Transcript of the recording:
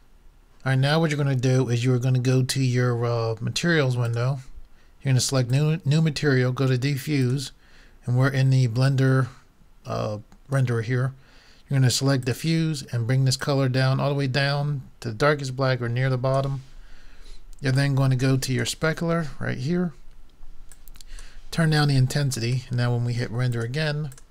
All right, now what you're going to do is you're going to go to your materials window. You're going to select new material, go to diffuse, and we're in the Blender renderer here. You're going to select diffuse and bring this color down all the way down to the darkest black or near the bottom. You're then going to go to your specular right here, turn down the intensity, and now when we hit render again,